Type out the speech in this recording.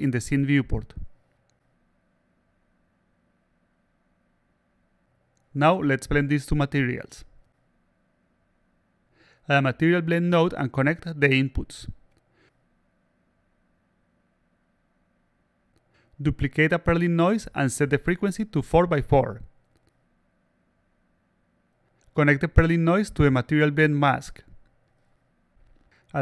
in the scene viewport. Now let's blend these two materials. Add a material blend node and connect the inputs. Duplicate a Perlin noise and set the frequency to 4x4. Connect the Perlin noise to the material blend mask.